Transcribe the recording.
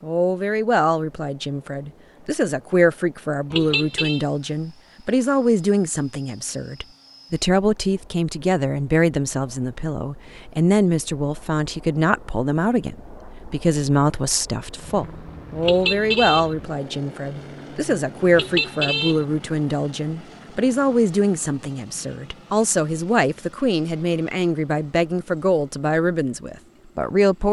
"Oh, very well," replied Jimfred. "This is a queer freak for our Boolaroo to indulge in, but he's always doing something absurd." The terrible teeth came together and buried themselves in the pillow, and then Mr. Wolf found he could not pull them out again, because his mouth was stuffed full. "Oh, very well," replied Jimfred. "This is a queer freak for our Boolaroo to indulge in, but he's always doing something absurd." Also, his wife, the Queen, had made him angry by begging for gold to buy ribbons with. But real